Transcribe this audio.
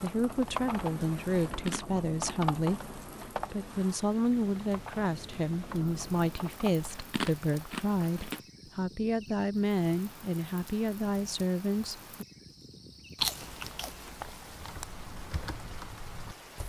The hoopoe trembled and drooped his feathers humbly, but when Solomon would have crushed him in his mighty fist, the bird cried, "Happy are thy men, and happy are thy servants."